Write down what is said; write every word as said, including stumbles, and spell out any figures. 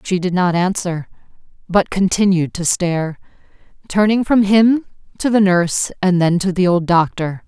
She did not answer, but continued to stare, turning from him to the nurse and then to the old doctor.